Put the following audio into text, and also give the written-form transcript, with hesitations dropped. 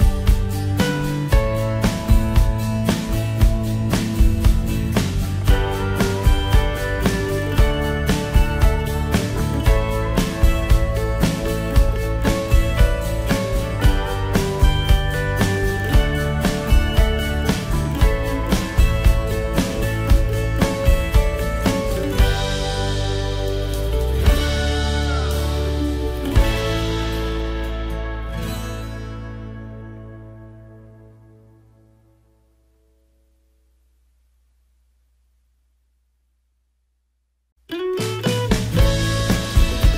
(no speech)